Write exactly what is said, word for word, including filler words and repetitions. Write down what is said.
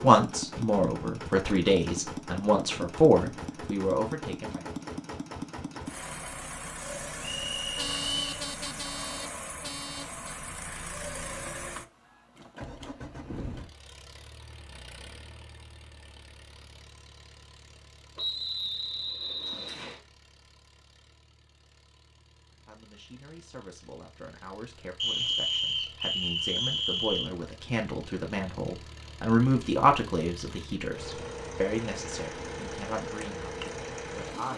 Once, moreover, for three days, and once for four, we were overtaken by... Found the machinery serviceable after an hour's careful inspection, having examined the boiler with a candle through the manhole, and removed the autoclaves of the heaters. Very necessary. You cannot dream of it, but I